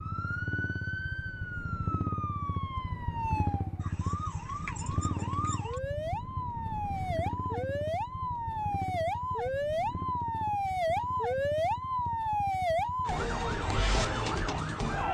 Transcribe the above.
(no speech)